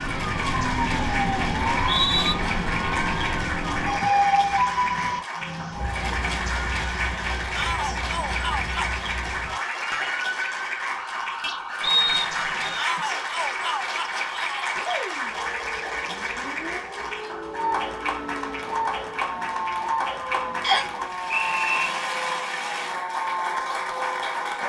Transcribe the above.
(no speech)